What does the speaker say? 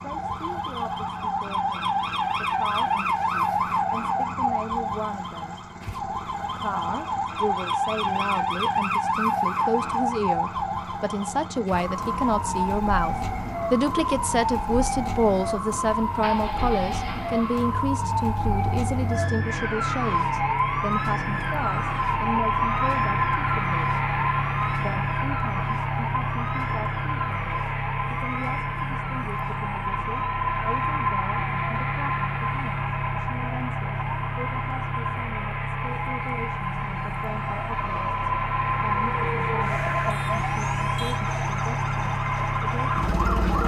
Flights seem to orbit before him, the car and the sheep, and speak the name of one of them. Car, we will say loudly and distinctly close to his ear, but in such a way that he cannot see your mouth. The duplicate set of worsted balls of the 7 primal colors can be increased to include easily distinguishable shades, then fasten fast and make him hold up 2 fingers, then 3 times and fasten him back 3 times. You can be asked to distinguish between the whistle, a little bell, and the clapping of the hands, machine lenses, or the household sounding of the scale operations like the brain by operators, and the sound of the clock and sheet and cadence to the desktop.